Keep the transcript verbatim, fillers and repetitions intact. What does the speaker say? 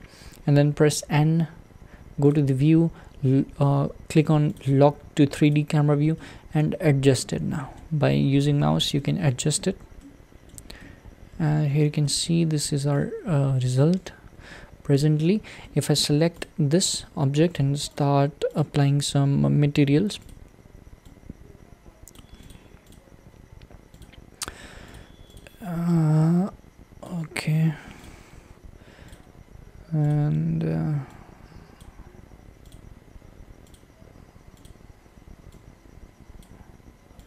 and then press N, go to the view, uh, click on lock to three D camera view and adjust it. Now by using mouse you can adjust it. Uh, here you can see this is our uh, result. Presently, if I select this object and start applying some materials, uh, okay, and uh,